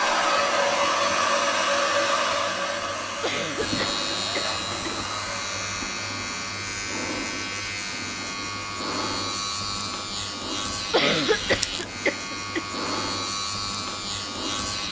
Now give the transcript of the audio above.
(no speech)